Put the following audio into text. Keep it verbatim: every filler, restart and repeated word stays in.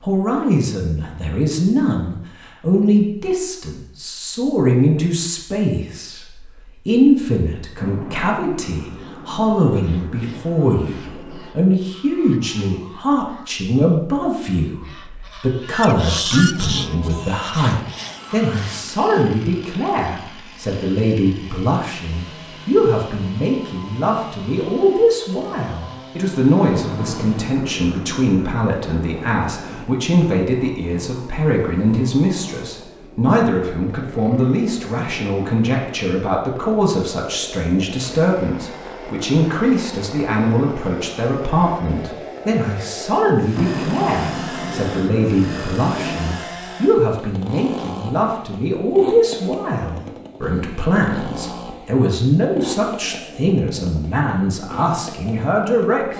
Horizon there is none, only distance soaring into space, infinite concavity hollowing before you, and hugely arching above you, the colour deepening with the height. "Then I solemnly declare," said the lady, blushing, "you have been making love to me all this while." It was the noise of this contention between Pallet and the ass which invaded the ears of Peregrine and his mistress, neither of whom could form the least rational conjecture about the cause of such strange disturbance, which increased as the animal approached their apartment. "Then I solemnly declare," said the lady, blushing, "you have been making love to me all this while." "And plans? There was no such thing as a man's asking her directly."